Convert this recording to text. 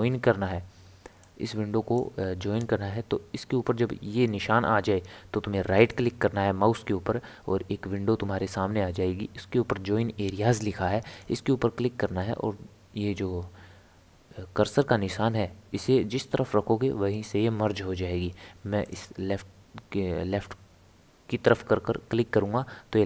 Join करना है, इस विंडो को ज्वाइन करना है, तो इसके ऊपर जब ये निशान आ जाए तो तुम्हें राइट क्लिक करना है माउस के ऊपर और एक विंडो तुम्हारे सामने आ जाएगी। इसके ऊपर ज्वाइन एरियाज़ लिखा है, इसके ऊपर क्लिक करना है और ये जो कर्सर का निशान है इसे जिस तरफ रखोगे वहीं से ये मर्ज हो जाएगी। मैं इस लेफ़्ट की तरफ कर क्लिक करूँगा तो